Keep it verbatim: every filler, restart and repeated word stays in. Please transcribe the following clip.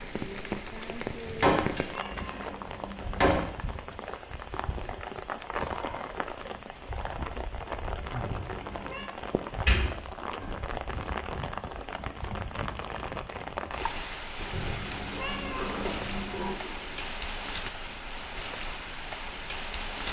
(no speech)